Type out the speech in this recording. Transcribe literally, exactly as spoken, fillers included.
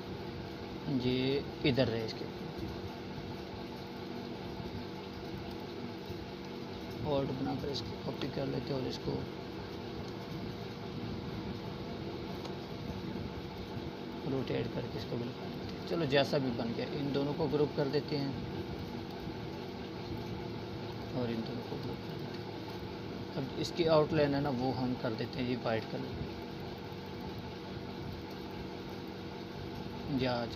ये इधर है इसके, ऑल्ट बनाकर इसकी कॉपी कर लेते हैं और इसको रोटेट करके इसको बिल्कुल देते हैं। चलो जैसा भी बन गया, इन दोनों को ग्रुप कर देते हैं और इन दोनों को ग्रुप कर देते हैं। अब इसकी आउटलाइन है ना, वो हम कर देते हैं ये वाइट कलर में। या